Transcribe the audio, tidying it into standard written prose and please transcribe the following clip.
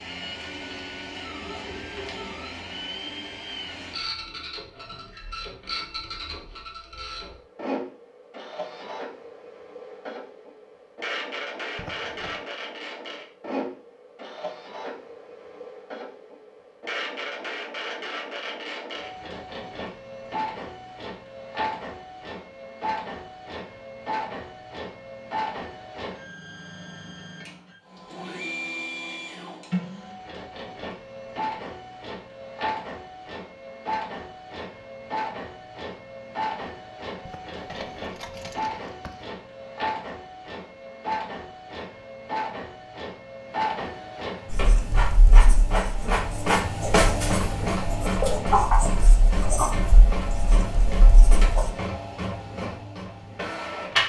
(no speech)